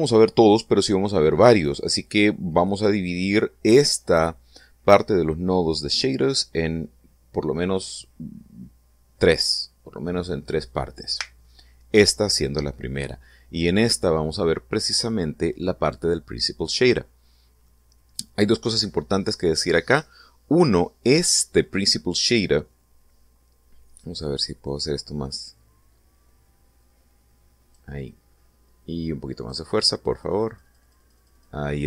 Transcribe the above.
vamos a ver todos, pero sí vamos a ver varios. Así que vamos a dividir esta parte de los nodos de shaders en por lo menos en tres partes. Esta siendo la primera. Y en esta vamos a ver precisamente la parte del Principal Shader. Hay dos cosas importantes que decir acá. Uno, este Principal Shader. Vamos a ver si puedo hacer esto más. Ahí. Y un poquito más de fuerza, por favor. Ahí